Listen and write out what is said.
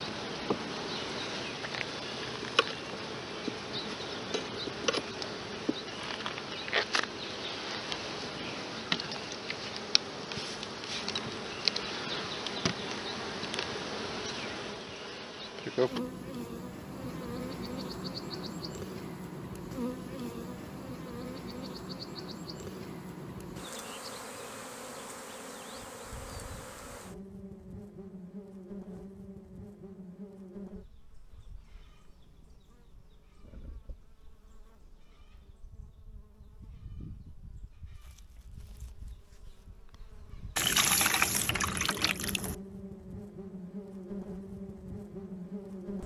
Pick up.